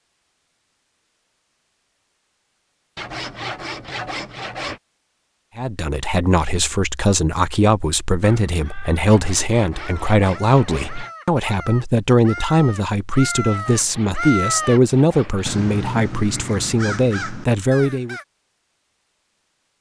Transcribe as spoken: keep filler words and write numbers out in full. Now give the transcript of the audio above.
Had done it had not his first cousin Achiabus prevented him and held his hand and cried out loudly. Now it happened that during the time of the high priesthood of this Matthias, there was another person made high priest for a single day. That very day